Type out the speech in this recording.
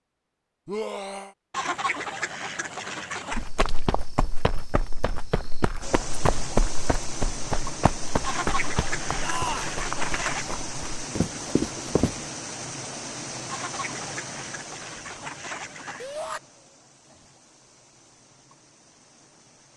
(no speech)